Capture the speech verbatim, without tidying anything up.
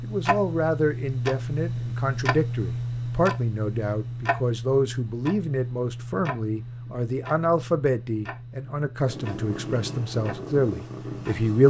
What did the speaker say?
It was all rather indefinite and contradictory, partly, no doubt, because those who believe in it most firmly are the analfabeti and unaccustomed to express themselves clearly. If he really